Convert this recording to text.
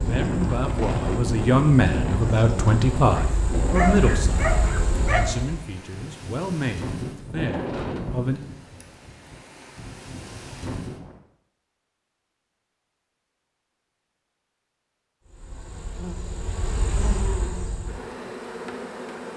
Baron Bavois was a young man of about 25, of middle size, handsome in features, well-made, fair, of an